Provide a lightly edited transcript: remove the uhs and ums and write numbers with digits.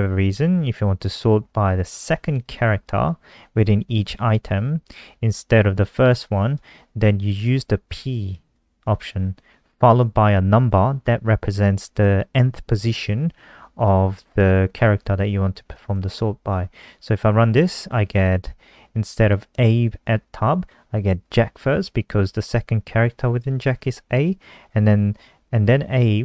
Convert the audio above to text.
reason, if you want to sort by the second character within each item instead of the first one, then you use the P option followed by a number that represents the nth position of the character that you want to perform the sort by. So if I run this, I get, instead of Abe at top, I get Jack first because the second character within Jack is A, and then Abe